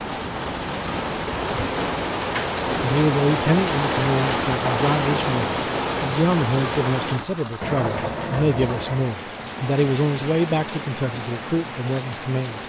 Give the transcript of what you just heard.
The Lieutenant in command Captain John H. Miller said General Mahone has given us considerable trouble and may give us more, and that he was on his way back to Kentucky to recruit for Morgan's command.